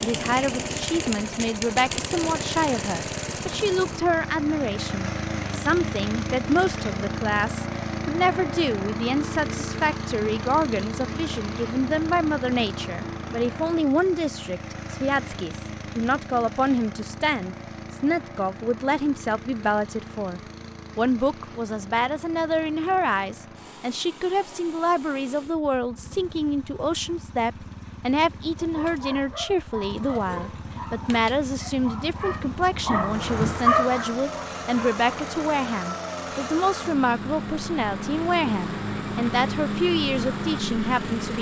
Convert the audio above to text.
This height of achievement made Rebecca somewhat shy of her, but she looked her admiration, something that most of the class could never do with the unsatisfactory organs of vision given them by Mother Nature. But if only one district, Sviazhsky's, did not call upon him to stand, Snetkov would let himself be balloted for. One book was as bad as another in her eyes, and she could have seen the libraries of the world sinking into ocean's depth and have eaten her dinner cheerfully the while. But matters assumed a different complexion when she was sent to Edgewood and Rebecca to Wareham, with the most remarkable personality in Wareham, and that her few years of teaching happened to be